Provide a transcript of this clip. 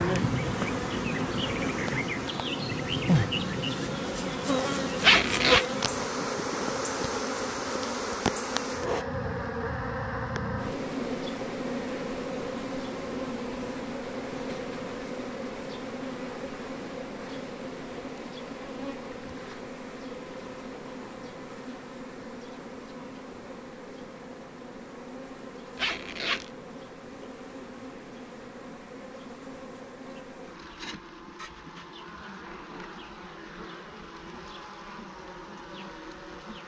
(no speech)